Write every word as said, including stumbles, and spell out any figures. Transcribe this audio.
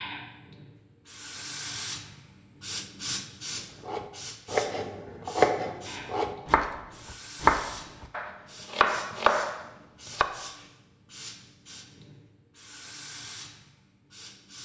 (no speech)